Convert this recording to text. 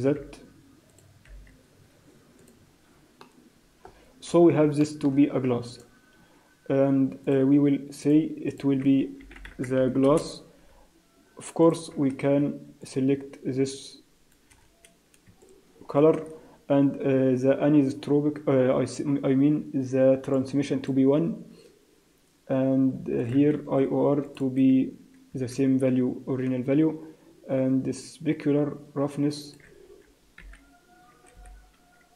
Z. So we have this to be a glass, and we will say it will be the glass. Of course we can select this color, and the anisotropic, I mean the transmission to be 1, and here IOR to be the same value, original value, and the specular roughness